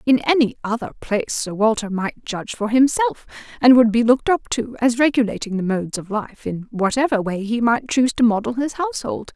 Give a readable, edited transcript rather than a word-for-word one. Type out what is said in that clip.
In any other place Sir Walter might judge for himself, and would be looked up to as regulating the modes of life in whatever way he might choose to model his household.